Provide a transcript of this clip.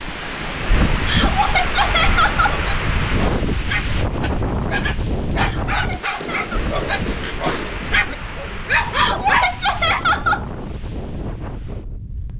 (no speech)